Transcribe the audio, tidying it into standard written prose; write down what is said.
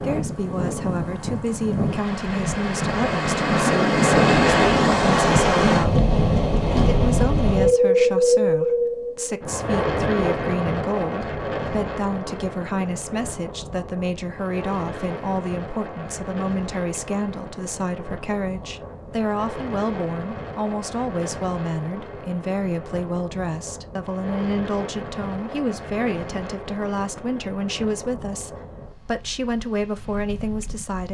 Garesby was, however, too busy in recounting his news to others to pursue the serious importance he so well. It was only as her chasseur, 6 feet 3 of green and gold, bent down to give Her Highness' message that the Major hurried off in all the importance of a momentary scandal to the side of her carriage. They are often well-born, almost always well-mannered, invariably well-dressed. Level in an indulgent tone, he was very attentive to her last winter when she was with us, but she went away before anything was decided.